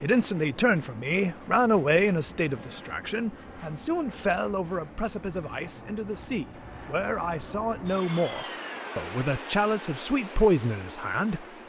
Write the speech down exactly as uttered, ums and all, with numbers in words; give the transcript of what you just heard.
It instantly turned from me, ran away in a state of distraction, and soon fell over a precipice of ice into the sea, where I saw it no more. But with a chalice of sweet poison in his hand,